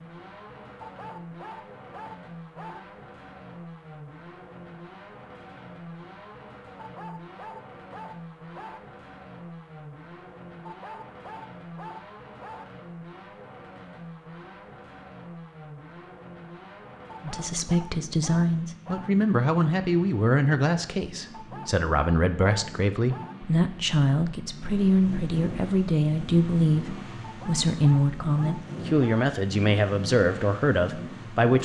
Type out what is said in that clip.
To suspect his designs. But remember how unhappy we were in her glass case, said a robin redbreast gravely. That child gets prettier and prettier every day, I do believe, was her inward comment. Peculiar methods you may have observed or heard of, by which